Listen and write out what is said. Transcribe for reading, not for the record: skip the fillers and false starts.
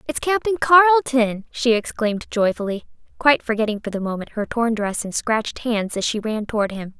"It's Captain Carlton!" she exclaimed joyfully, quite forgetting for the moment her torn dress and scratched hands as she ran toward him.